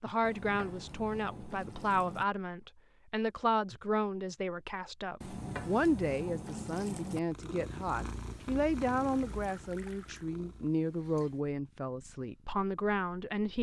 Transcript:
The hard ground was torn up by the plow of adamant, and the clods groaned as they were cast up. One day, as the sun began to get hot, he lay down on the grass under a tree near the roadway and fell asleep. Upon the ground, and he